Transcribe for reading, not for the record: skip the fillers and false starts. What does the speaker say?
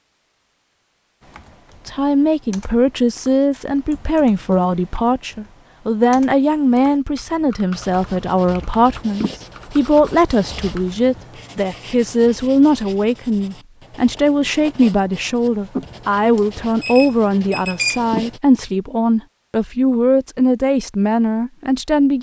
Time making purchases and preparing for our departure. Then a young man presented himself at our apartments. He brought letters to Brigitte. Their kisses will not awaken me, and they will shake me by the shoulder. I will turn over on the other side and sleep on. A few words in a dazed manner, and then begin